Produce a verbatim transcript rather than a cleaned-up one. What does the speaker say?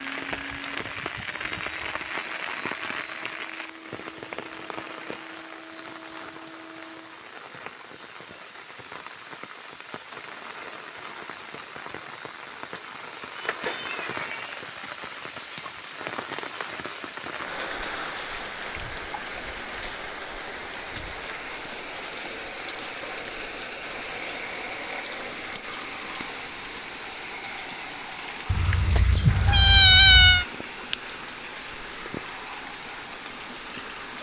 (no speech)